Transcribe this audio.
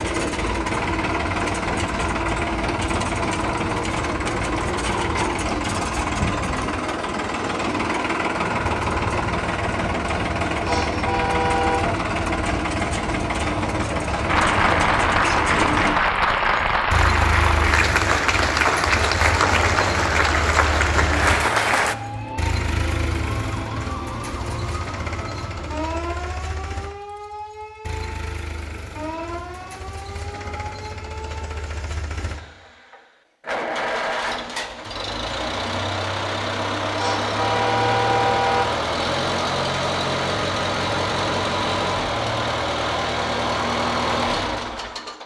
(no speech)